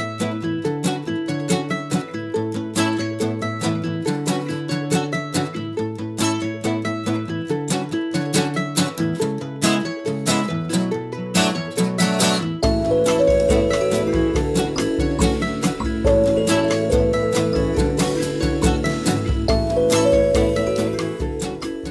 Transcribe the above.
(no speech)